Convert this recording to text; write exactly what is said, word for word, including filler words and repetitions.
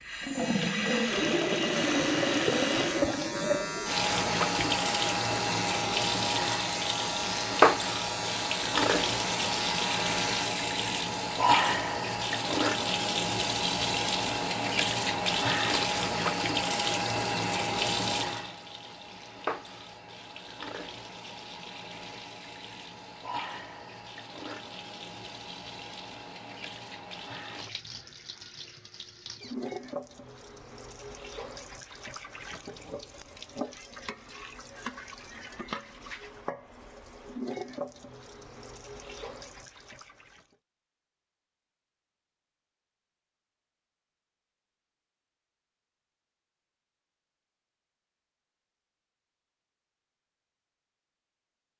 (no speech)